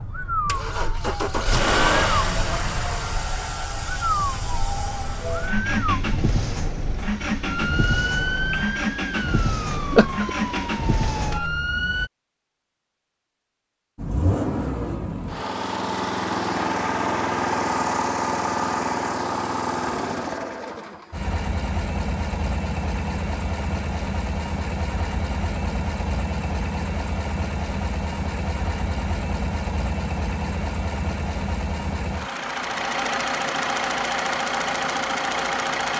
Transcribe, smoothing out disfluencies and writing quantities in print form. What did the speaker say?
(no speech)